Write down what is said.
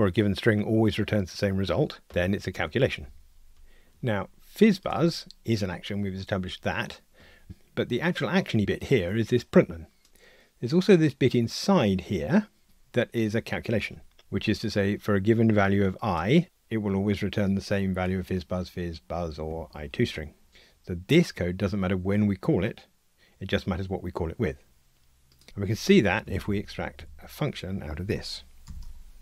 or a given string always returns the same result, then it's a calculation. Now, fizzbuzz is an action, we've established that, but the actual actiony bit here is this println. There's also this bit inside here that is a calculation, which is to say for a given value of I, it will always return the same value of fizzbuzz, or I2string. So this code doesn't matter when we call it, it just matters what we call it with. And we can see that if we extract a function out of this.